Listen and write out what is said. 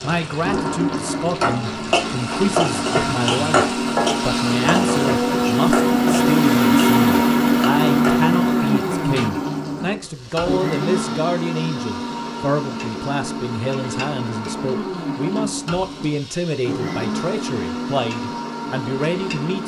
My gratitude spoken increases with my life, but my answer must still be seen. I cannot be its king. Thanks to God and this guardian angel, fervently clasping Helen's hand as he spoke, we must not be intimidated by treachery, pride, and be ready to meet